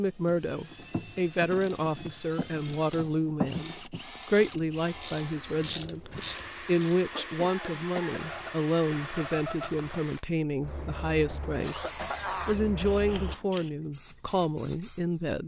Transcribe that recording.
McMurdo, a veteran officer and Waterloo man, greatly liked by his regiment, in which want of money alone prevented him from attaining the highest ranks, was enjoying the forenoon calmly in bed.